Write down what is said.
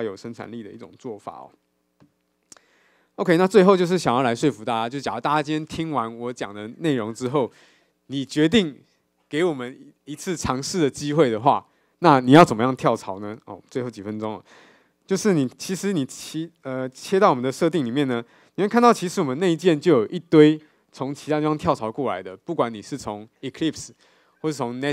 有生产力的一种做法哦。OK， 那最后就是想要来说服大家，就假如大家今天听完我讲的内容之后，你决定给我们一次尝试的机会的话，那你要怎么样跳槽呢？哦，最后几分钟了，就是其实你切到我们的设定里面呢，你会看到其实我们内建就有一堆从其他地方跳槽过来的，不管你是从 Eclipse 或是从